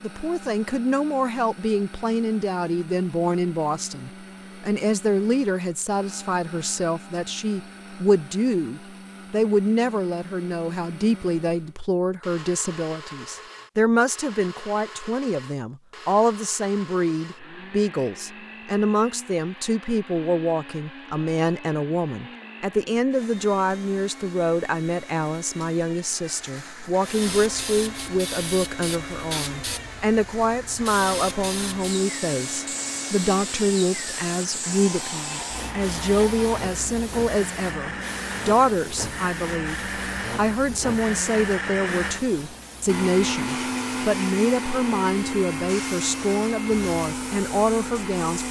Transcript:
The poor thing could no more help being plain and dowdy than born in Boston. And as their leader had satisfied herself that she would do, they would never let her know how deeply they deplored her disabilities. There must have been quite 20 of them, all of the same breed, beagles, and amongst them 2 people were walking, a man and a woman. At the end of the drive nearest the road, I met Alice, my youngest sister, walking briskly with a book under her arm, and a quiet smile upon her homely face. The doctor looked as rubicund, as jovial, as cynical as ever. Daughters, I believe. I heard someone say that there were 2, Ignatian, but made up her mind to abate her scorn of the North and order her gowns